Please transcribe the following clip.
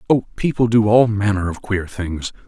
Oh, people do all manner of queer things.